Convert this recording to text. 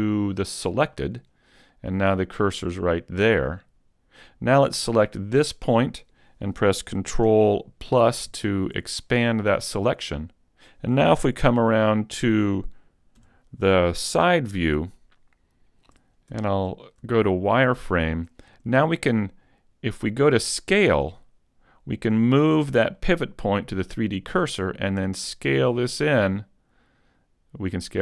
the selected, and now the cursor's right there. Now let's select this point and press Control plus to expand that selection. And now if we come around to the side view, and I'll go to wireframe, now we can, if we go to scale, we can move that pivot point to the 3D cursor and then scale this in. We can scale